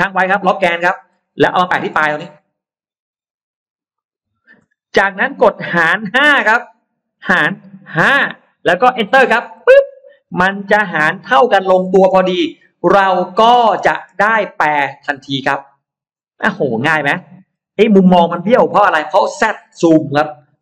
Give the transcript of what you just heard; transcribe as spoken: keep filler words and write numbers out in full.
ทั้งไว้ครับลบแกนครับแล้วเอามาแปะที่ปลายตรงนี้จากนั้นกดหารห้าครับหารห้าแล้วก็ enter ครับปึ๊บมันจะหารเท่ากันลงตัวพอดีเราก็จะได้แปรทันทีครับโอ้โหง่ายไหมไอ้มุมมองมันเบี้ยวเพราะอะไรเพราะ z ซูมครับ